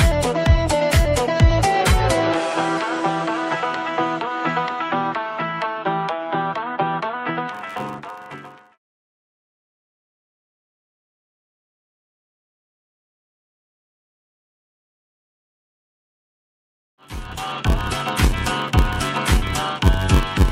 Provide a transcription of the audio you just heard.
(no speech)